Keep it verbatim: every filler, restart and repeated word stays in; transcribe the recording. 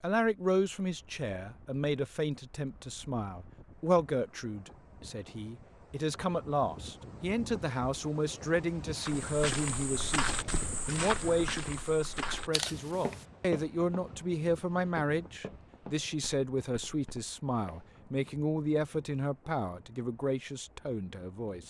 Alaric rose from his chair and made a faint attempt to smile. "Well, Gertrude," said he, "it has come at last." He entered the house almost dreading to see her whom he was seeking. In what way should he first express his wrath? "Say that you're not to be here for my marriage?" This she said with her sweetest smile, making all the effort in her power to give a gracious tone to her voice.